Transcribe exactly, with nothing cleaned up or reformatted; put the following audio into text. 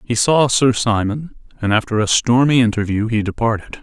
He saw Sir Simon, and after a stormy interview he departed.